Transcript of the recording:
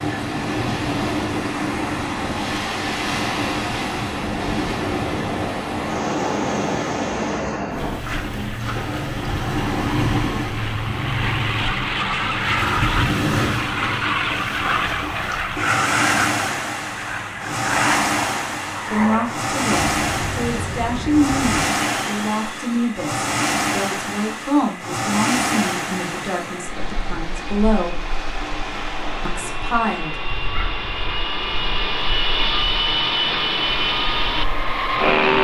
Dashing moonlight aloft in the abyss, though its white foam was long seen amid the darkness of the pines below. Rocks piled.